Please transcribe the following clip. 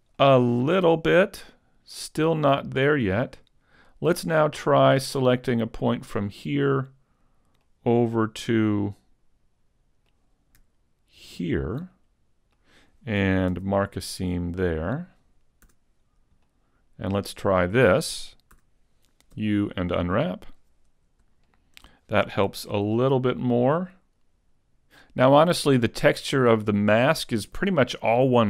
a little bit. Still not there yet. Let's now try selecting a point from here over to here and mark a seam there. And let's try this. U and unwrap. That helps a little bit more. Now honestly, the texture of the mask is pretty much all one